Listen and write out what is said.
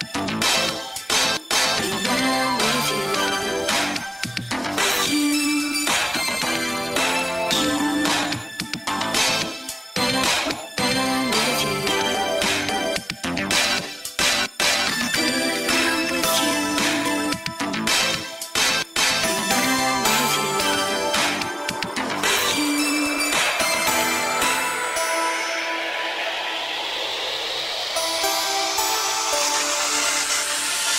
(no speech)